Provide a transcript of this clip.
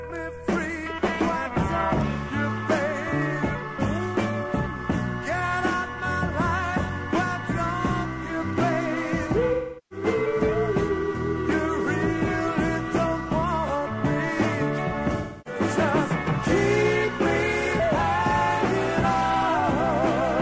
(no speech)